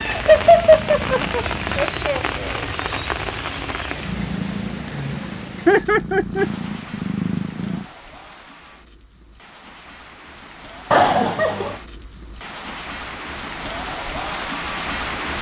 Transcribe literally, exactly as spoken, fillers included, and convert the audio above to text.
(no speech)